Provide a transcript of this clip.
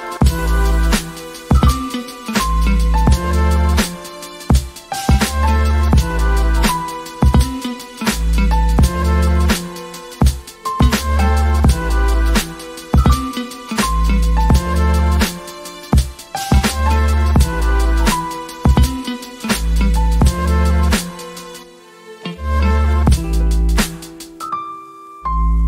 (no speech)